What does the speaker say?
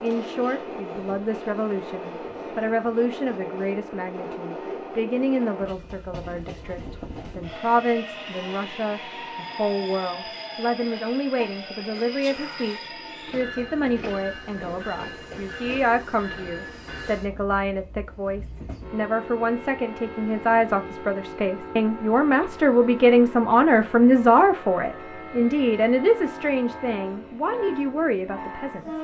In short, a bloodless revolution, but a revolution of the greatest magnitude, beginning in the little circle of our district, then province, then Russia, the whole world. Levin was only waiting for the delivery of his suite to receive the money for it and go abroad. "You see, I've come to you," said Nikolay in a thick voice, never for 1 second taking his eyes off his brother's face. "Your master will be getting some honor from the Tsar for it." "Indeed, and it is a strange thing. Why need you worry about the peasants?